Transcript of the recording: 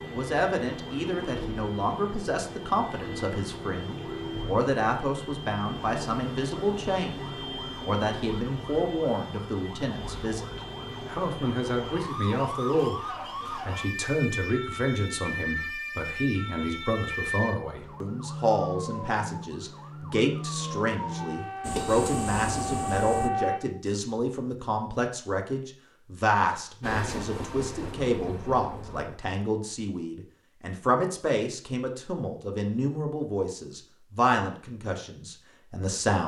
It was evident either that he no longer possessed the confidence of his friend, or that Athos was bound by some invisible chain, or that he had been forewarned of the lieutenant's visit. Hoffmann has outwitted me after all. And she turned to wreak vengeance on him, but he and his brothers were far away. Rooms, halls, and passages gaped strangely. Broken masses of metal projected dismally from the complex wreckage. Vast masses of twisted cable dropped like tangled seaweed, and from its base came a tumult of innumerable voices, violent concussions, and the sound